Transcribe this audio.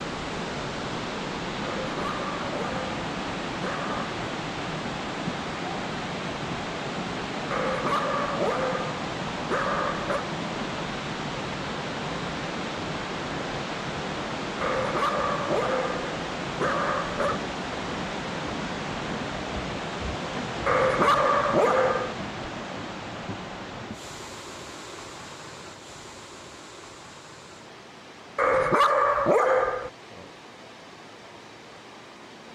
(no speech)